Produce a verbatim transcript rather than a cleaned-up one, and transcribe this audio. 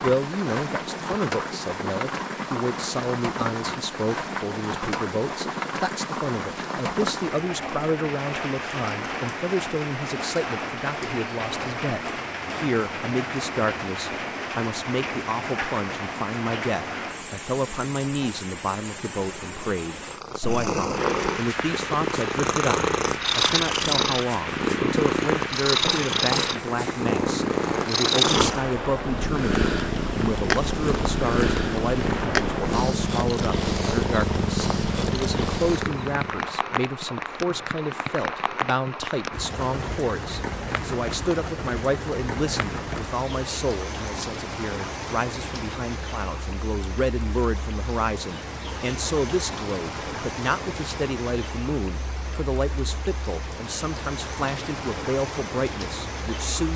Well, you know, that's the fun of it, said Ned, who winked solemnly on as he spoke, holding his paper boats. That's the fun of it. At this the others crowded around to look on, and Featherstone in his excitement forgot that he had lost his bet. Here, amid this darkness, I must make the awful plunge and find my death. I fell upon my knees in the bottom of the boat and prayed. So I thought, and with these thoughts I drifted on, I cannot tell how long, until at length there appeared a vast black mass, where the open sky above me terminated, and where the lustre of the stars and the light of the heavens were all swallowed up in utter darkness. It was enclosed in wrappers, made of some coarse kind of felt, bound tight with strong cords. So I stood up with my rifle and listened with all my soul, and I sense it here, rises from behind clouds and glows red and lurid from the horizon. And so this glowed, but not with the steady light of the moon, for the light was fitful, and sometimes flashed into a baleful brightness, which soon